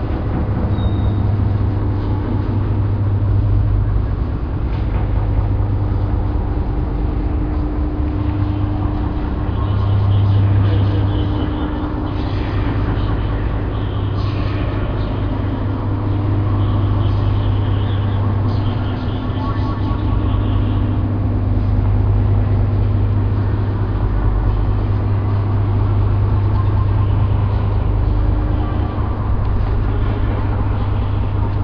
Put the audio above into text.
(no speech)